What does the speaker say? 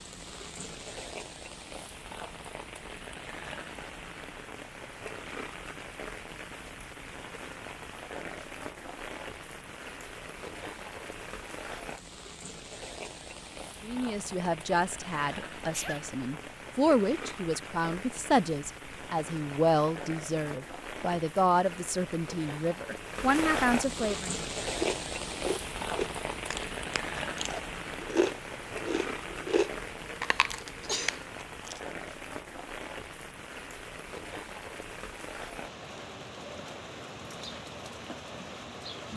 You have just had a specimen, for which he was crowned with sedges, as he well deserved, by the god of the Serpentine River. 1/2 ounce of flavoring.